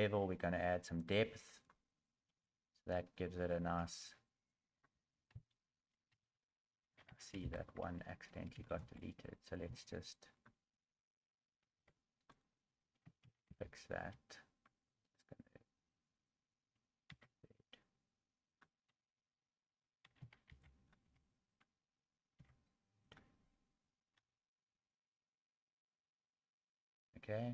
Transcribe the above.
level. We're going to add some depth. So that gives it a nice, see that one accidentally got deleted, so let's just fix that. Okay.